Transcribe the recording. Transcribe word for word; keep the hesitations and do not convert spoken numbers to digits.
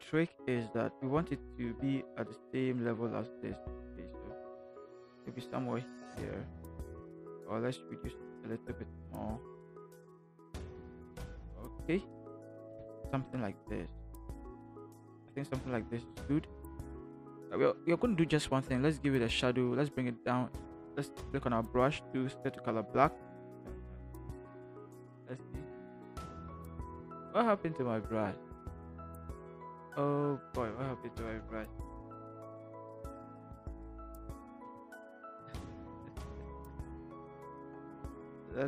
trick is that we want it to be at the same level as this. Okay, so maybe somewhere here, or let's reduce it a little bit more. Okay, something like this. I think something like this is good. We're, we're going to do just one thing. Let's give it a shadow. Let's bring it down. Let's click on our brush to set the color black. Let's see what happened to my brush. Oh boy, what happened to my brush?